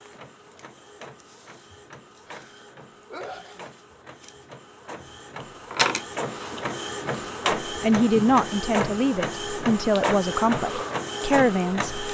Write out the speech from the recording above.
And he did not intend to leave it until it was accomplished. Caravans